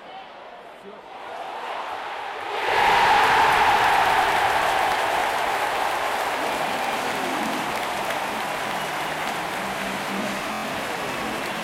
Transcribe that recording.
(no speech)